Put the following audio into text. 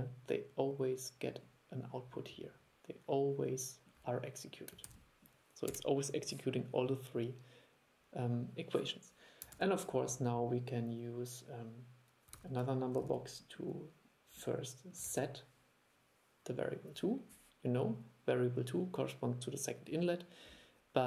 they always get an output here. They always are executed. So it's always executing all the three equations. And of course now we can use another number box to first set the variable 2. You know, variable 2 corresponds to the second inlet, but